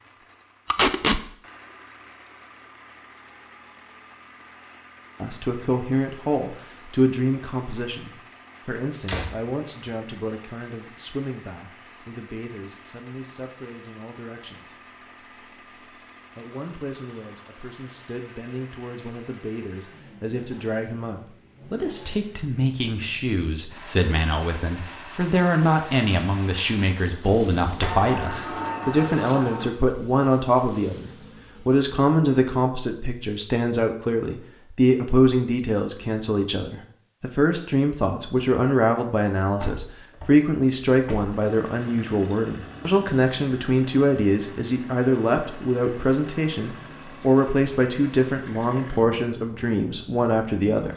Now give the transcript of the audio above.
To a coherent whole, to a dream composition. For instance, I once dreamt about a kind of swimming bath, where the bathers suddenly separated in all directions. At one place on the edge, a person stood bending towards one of the bathers, as if to drag him out. "Let us take to making shoes," said Manawyddan, "for there are not any among the shoemakers bold enough to fight us." The different elements are put one on top of the other. What is common to the composite picture stands out clearly. The opposing details cancel each other. The first dream thoughts, which are unraveled by analysis, frequently strike one by their unusual wording. The causal connection between two ideas is either left without presentation or replaced by two different long portions of dreams, one after the other.